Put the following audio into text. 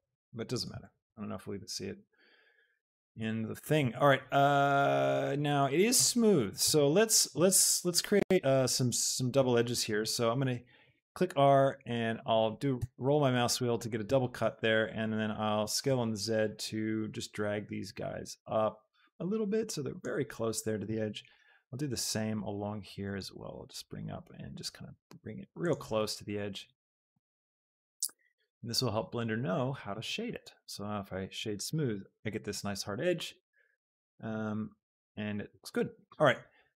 but it doesn't matter. I don't know if we'll even see it in the thing. All right, now it is smooth, so let's create some double edges here. So I'm gonna click R and I'll roll my mouse wheel to get a double cut there, and then I'll scale on the Z to just drag these guys up a little bit so they're very close there to the edge. I'll do the same along here as well. I'll just bring up and just kind of bring it real close to the edge. And this will help Blender know how to shade it. So if I shade smooth, I get this nice hard edge, and it looks good. All right,